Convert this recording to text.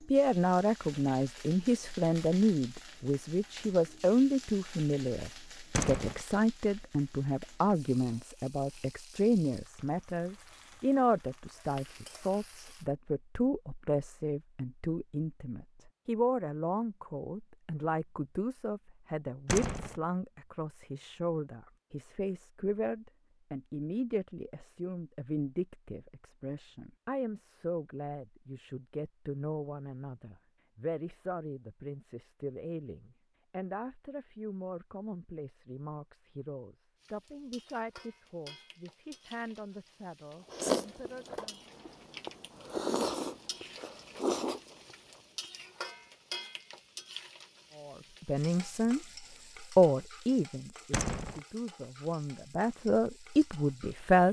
Pierre now recognized in his friend a need with which he was only too familiar, to get excited and to have arguments about extraneous matters in order to stifle thoughts that were too oppressive and too intimate. He wore a long coat and, like Kutuzov, had a whip slung across his shoulder. His face quivered and immediately assumed a vindictive expression. "I am so glad you should get to know one another. Very sorry the prince is still ailing." And after a few more commonplace remarks, he rose. Stopping beside his horse, with his hand on the saddle, the Emperor turned. Or Bennigsen, or even if Kutuzov won the battle, it would be felt